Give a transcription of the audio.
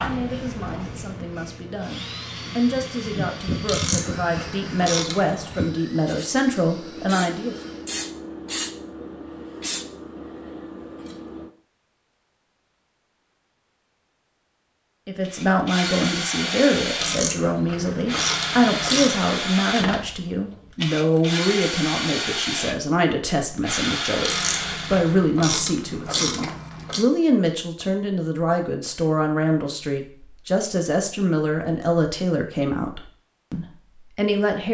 made up his mind that something must be done. And just as he got to the brook that divides Deep Meadows West from Deep Meadows Central, an idea struck him. "If it's about my going to see Harriet," said Jerome easily, "I don't see as how it can matter much to you." "No, Maria cannot make it," she says, "and I detest messing with Joey. But I really must see to it soon." Lillian Mitchell turned into the dry goods store on Randall Street, just as Esther Miller and Ella Taylor came out. And he let